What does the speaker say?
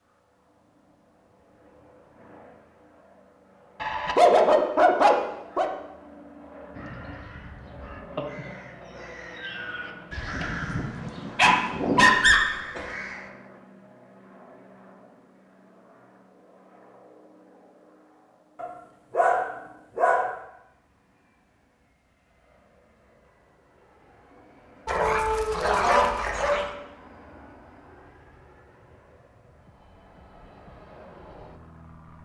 (no speech)